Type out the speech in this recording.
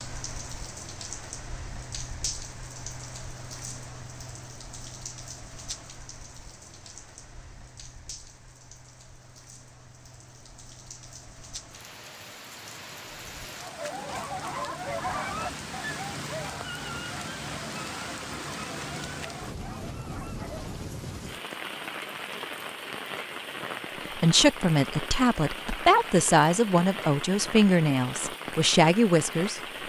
and shook from it a tablet about the size of one of Ojo's fingernails, with shaggy whiskers,